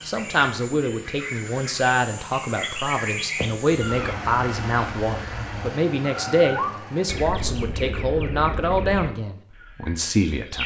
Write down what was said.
Sometimes the widow would take me one side and talk about Providence in a way to make a body's mouth water. But maybe next day, Miss Watson would take hold and knock it all down again. When Celia time.